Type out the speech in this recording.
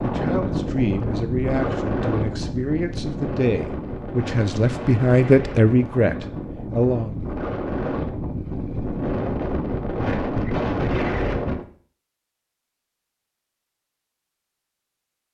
A child's dream is a reaction to an experience of the day which has left behind it a regret, a longing.